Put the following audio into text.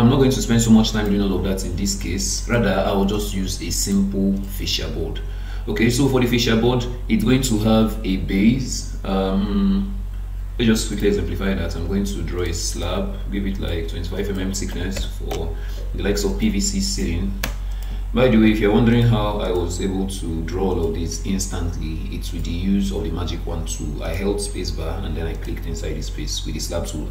I'm not going to spend so much time doing all of that in this case. Rather, I will just use a simple fascia board. Okay, so for the fascia board, it's going to have a base. Let's just quickly exemplify that. I'm going to draw a slab, give it like 25 mm thickness for the likes of PVC ceiling. By the way, if you're wondering how I was able to draw all of this instantly, it's with the use of the magic wand tool. I held spacebar and then I clicked inside the space with the slab tool.